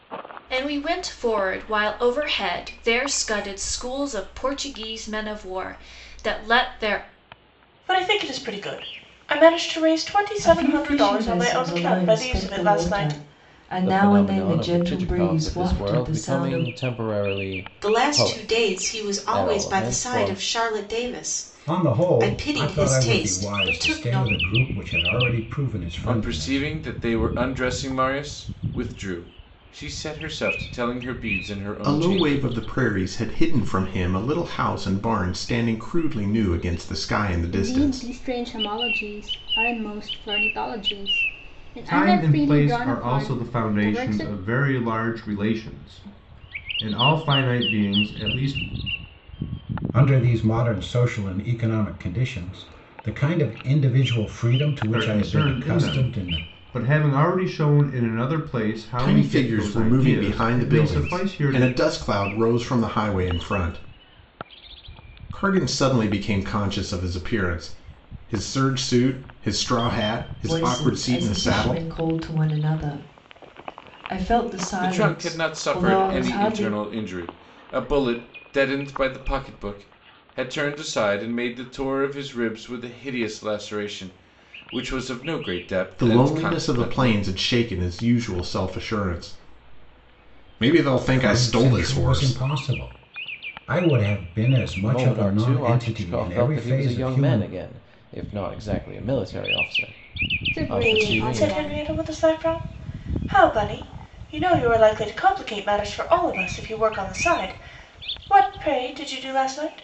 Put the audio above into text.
And we went forward, while overhead there scudded schools of Portuguese men-of-war that let their... But I think it is pretty good. I managed to raise $2,700 on my own account by the use of it last night. And now and then the gentle breeze wafted the sound of... The last 2 days he was always by the side of Charlotte Davis. On the whole, I pitied his taste, but took no... with a group which had already proven its friendliness. On perceiving that they were undressing Marius, withdrew. She set herself to telling her beads in her own chamber. A low wave of the prairies had hidden from him a little house and barn standing crudely new against the sky in the distance. These strange homologies are in most ornithologies. Time and place are also the foundations of very large relations. In all finite beings, at least... Under these modern social and economic conditions, the kind of individual freedom to which I have been accustomed in the... But having already shown in another place how tiny figures were moving behind the buildings, and a dust cloud rose from the highway in front. Cargan suddenly became conscious of his appearance. His serge suit, his straw hat, his awkward seat in the saddle. Called to one another. I felt the silence. The trunk had not suffered any internal injury. A bullet, deadened by the pocketbook, had turned aside and made the tour of his ribs with a hideous laceration, which was of no great depth. The loneliness of the plains had shaken his usual self-assurance. Maybe they'll think I stole this horse. It was impossible. I would have been as much of a non-entity in every phase of human... man again, if not exactly a military officer. Said Henrietta with a slight frown. How, Bunny? You know you are likely to complicate matters for all of us if you work on the side. What, pray, did you do last night?